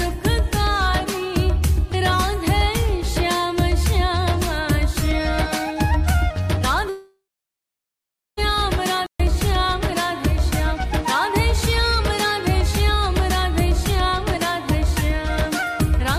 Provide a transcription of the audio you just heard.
(no speech)